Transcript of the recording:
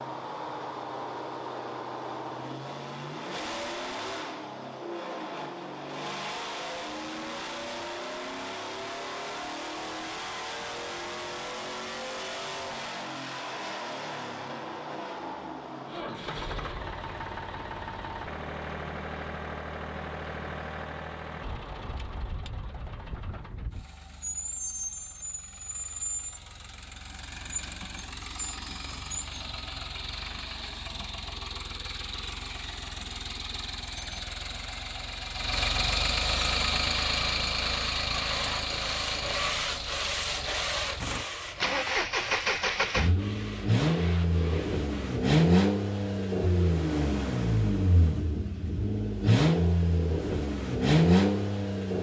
(no speech)